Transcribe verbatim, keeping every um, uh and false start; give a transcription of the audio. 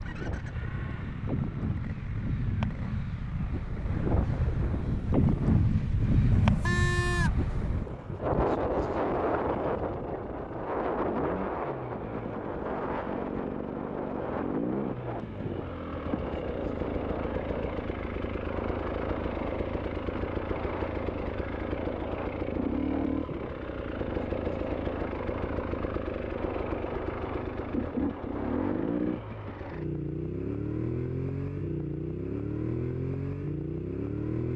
(no speech)